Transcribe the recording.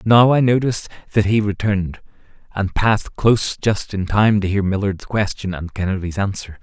Now I noticed that he returned, and passed close just in time to hear Millard's question and Kennedy's answer.